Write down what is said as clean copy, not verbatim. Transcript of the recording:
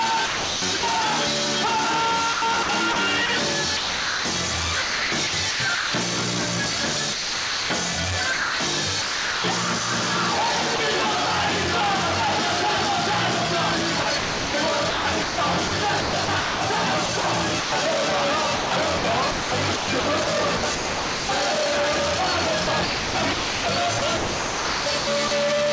(no speech)